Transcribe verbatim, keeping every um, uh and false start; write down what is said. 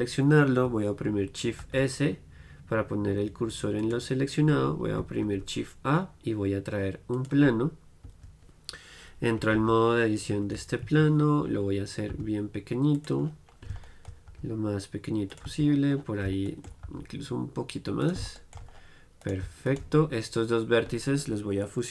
seleccionarlo, voy a oprimir Shift S para poner el cursor en lo seleccionado, voy a oprimir Shift A y voy a traer un plano. Entro al modo de edición de este plano, lo voy a hacer bien pequeñito, lo más pequeñito posible, por ahí incluso un poquito más. Perfecto, estos dos vértices los voy a fusionar.